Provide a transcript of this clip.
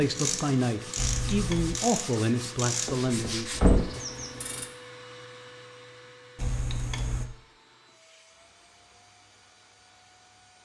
place looked by night, even awful in its black solemnity.